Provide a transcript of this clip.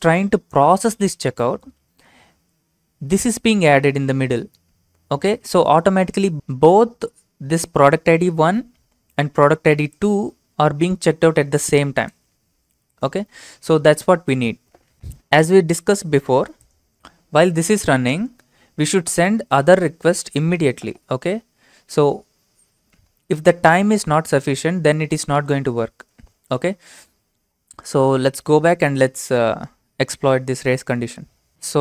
trying to process this checkout, this is being added in the middle. Okay, so automatically both this product ID 1 and product ID 2 are being checked out at the same time. Okay, so that's what we need. As we discussed before, while this is running, we should send other request immediately. Okay, so if the time is not sufficient, then it is not going to work. Okay, so let's go back and let's exploit this race condition.